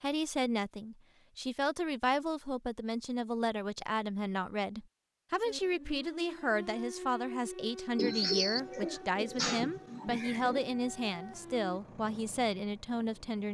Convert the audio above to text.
Hetty said nothing. She felt a revival of hope at the mention of a letter which Adam had not read. Haven't you repeatedly heard that his father has 800 a year, which dies with him? But he held it in his hand, still, while he said in a tone of tender